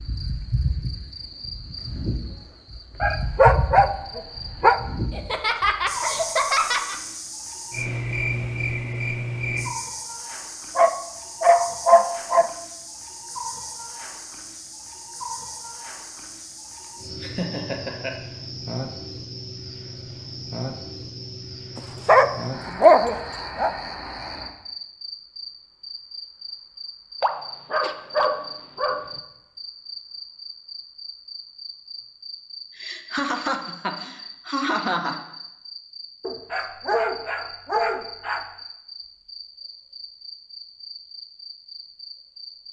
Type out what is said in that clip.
(no speech)